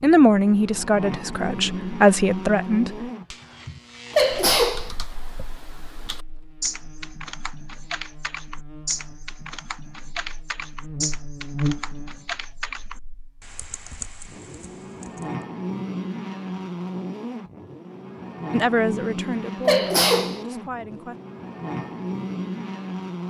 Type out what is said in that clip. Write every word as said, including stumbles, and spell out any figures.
In the morning, he discarded his crutch, as he had threatened. And ever as it returned to board, it was quiet and quiet.